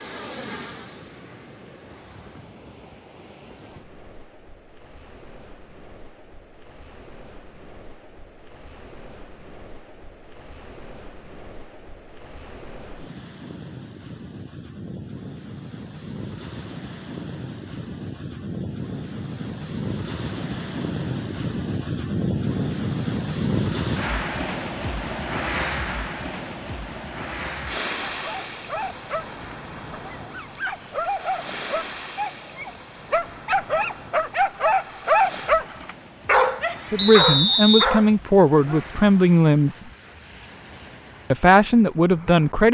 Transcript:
Had risen and was coming forward with trembling limbs, a fashion that would have done credit